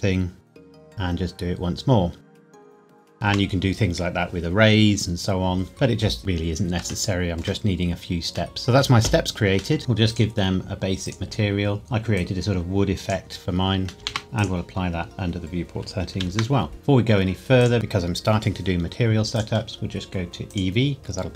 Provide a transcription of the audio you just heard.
thing and just do it once more. And you can do things like that with arrays and so on, but it just really isn't necessary. I'm just needing a few steps. So that's my steps created. We'll just give them a basic material. I created a sort of wood effect for mine, and we'll apply that under the viewport settings as well. Before we go any further, because I'm starting to do material setups, we'll just go to Eevee, because that'll